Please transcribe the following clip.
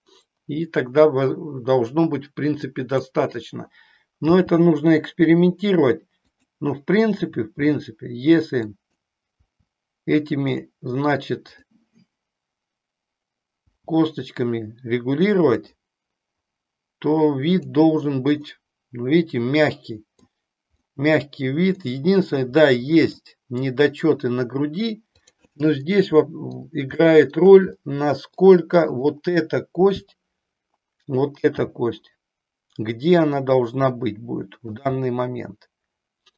И тогда должно быть в принципе достаточно. Но это нужно экспериментировать. Но в принципе, если этими, значит, косточками регулировать, то вид должен быть, ну, видите, мягкий. Мягкий вид. Единственное, да, есть недочеты на груди, но здесь играет роль, насколько вот эта кость, где она должна быть будет в данный момент.